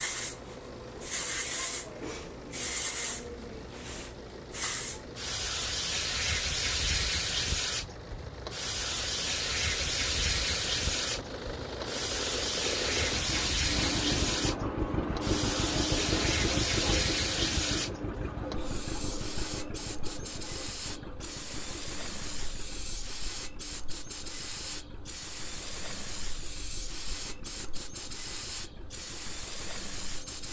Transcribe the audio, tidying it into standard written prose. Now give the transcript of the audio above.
(no speech)